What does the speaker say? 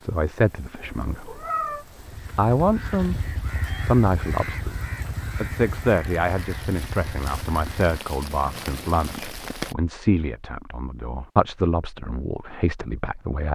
So I said to the fishmonger, I want some nice lobsters. At 6:30 I had just finished dressing after my third cold bath since lunch, when Celia tapped on the door, touched the lobster and walked hastily back the way I